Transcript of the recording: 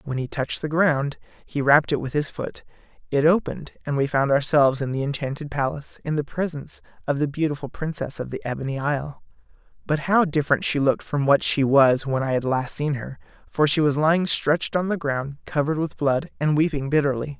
When he touched the ground, he rapped it with his foot. It opened, and we found ourselves in the enchanted palace, in the presence of the beautiful princess of the Ebony Isle. But how different she looked from what she was when I had last seen her, for she was lying stretched on the ground, covered with blood, and weeping bitterly.